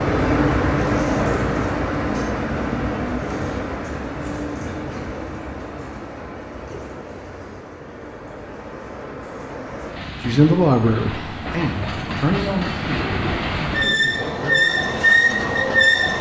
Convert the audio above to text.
She's in the library. Anne, turn it on.